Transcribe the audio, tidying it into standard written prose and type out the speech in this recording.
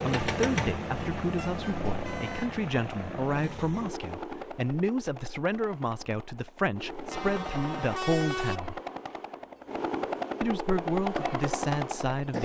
On the third day after Kutuzov's report, a country gentleman arrived from Moscow, and news of the surrender of Moscow to the French spread through the whole town. Petersburg World, this sad side of